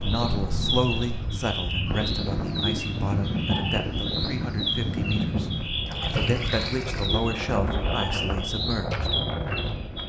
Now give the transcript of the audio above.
The Nautilus slowly settled and rested on the icy bottom at a depth of 350 meters, the depth at which the lower shelf of ice lay submerged.